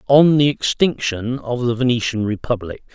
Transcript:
on the extinction of the Venetian Republic.